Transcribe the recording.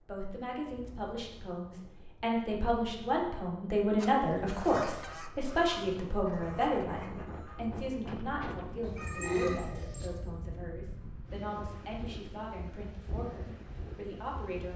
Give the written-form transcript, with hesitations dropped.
Both the magazines published poems, and if they published one poem they would another, of course, especially if the poem were a better one, and Susan could not help feeling that they were better, those poems of hers, than almost any she saw there in print before her, for the operator